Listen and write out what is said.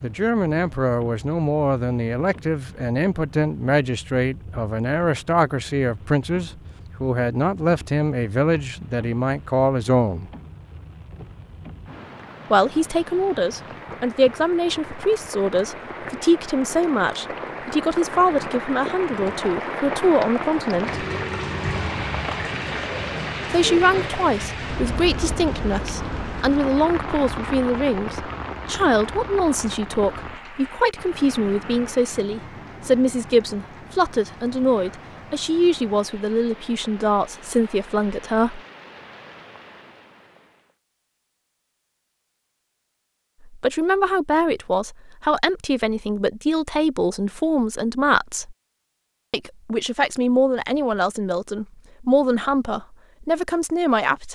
The German emperor was no more than the elective and impotent magistrate of an aristocracy of princes who had not left him a village that he might call his own. Well, he's taken orders, and the examination for priest's orders fatigued him so much that he got his father to give him 100 or 2 for a tour on the continent. So she rang twice, with great distinctness, and with a long pause between the rings. "Child, what nonsense you talk! You quite confuse me with being so silly," said Mrs. Gibson, fluttered and annoyed, as she usually was with the Lilliputian darts Cynthia flung at her. "But remember how bare it was, how empty of anything but deal tables and forms and mats. Which affects me more than anyone else in Milton, more than hamper, never comes near my appetite.